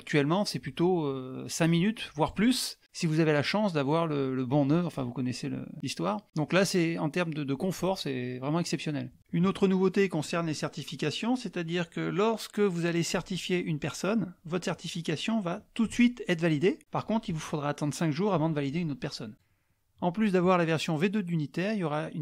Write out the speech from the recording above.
Actuellement, c'est plutôt 5 minutes, voire plus, si vous avez la chance d'avoir le bon nœud, enfin vous connaissez l'histoire. Donc là, c'est en termes de confort, c'est vraiment exceptionnel. Une autre nouveauté concerne les certifications, c'est-à-dire que lorsque vous allez certifier une personne, votre certification va tout de suite être validée. Par contre, il vous faudra attendre 5 jours avant de valider une autre personne. En plus d'avoir la version V2 d'Unitaire, il y aura une